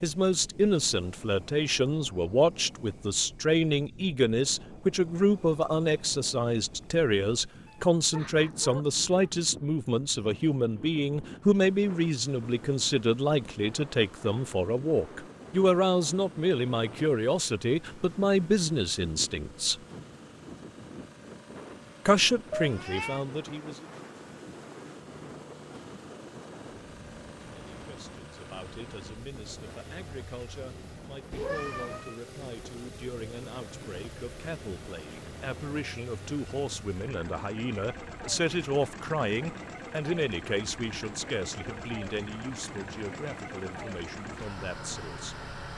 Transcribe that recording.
His most innocent flirtations were watched with the straining eagerness which a group of unexercised terriers concentrates on the slightest movements of a human being who may be reasonably considered likely to take them for a walk. You arouse not merely my curiosity, but my business instincts. Cushat Prinkly found that he was... Any questions about it as a Minister for Agriculture might be called on to reply to during an outbreak of cattle plague. Apparition of 2 horsewomen and a hyena set it off crying, and in any case we should scarcely have gleaned any useful geographical information from that source.